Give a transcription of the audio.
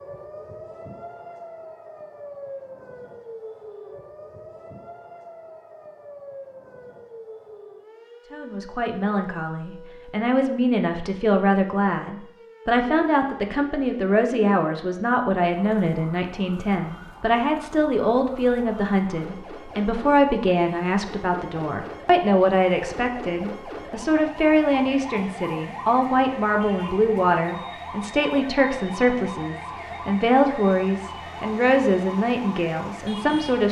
Tone was quite melancholy, and I was mean enough to feel rather glad. But I found out that the company of the Rosy Hours was not what I had known it in 1910. But I had still the old feeling of the hunted, and before I began, I asked about the door. I didn't know what I had expected. A sort of fairyland eastern city, all white marble and blue water, and stately Turks and surplices, and veiled houris, and roses and nightingales, and some sort of